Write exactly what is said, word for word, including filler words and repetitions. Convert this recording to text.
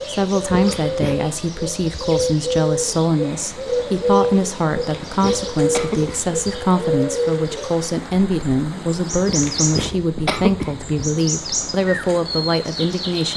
Several times that day, as he perceived Coulson's jealous sullenness, he thought in his heart that the consequence of the excessive confidence for which Coulson envied him was a burden from which he would be thankful to be relieved. They were full of the light of indignation